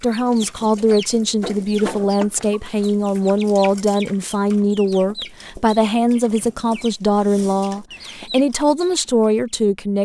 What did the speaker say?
Dr. Holmes called their attention to the beautiful landscape hanging on one wall done in fine needlework by the hands of his accomplished daughter-in-law, and he told them a story or two connected